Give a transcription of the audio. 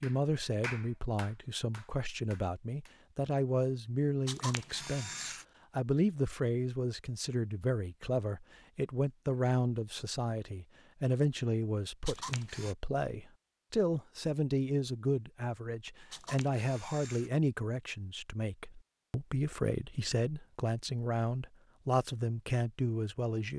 Your mother said in reply to some question about me that I was merely an expense. I believe the phrase was considered very clever. It went the round of society, and eventually was put into a play. Still, 70 is a good average, and I have hardly any corrections to make. Don't be afraid, he said, glancing round. Lots of them can't do as well as you.